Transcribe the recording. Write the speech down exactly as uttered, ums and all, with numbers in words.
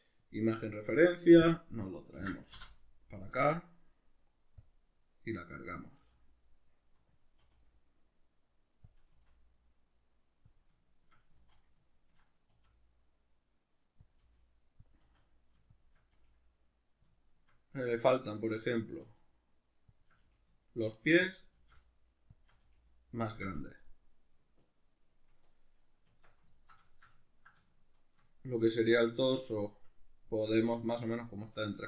Imagen referencia, nos lo traemos para acá y la cargamos. Le faltan, por ejemplo, los pies más grandes. Lo que sería el torso, podemos más o menos como está entre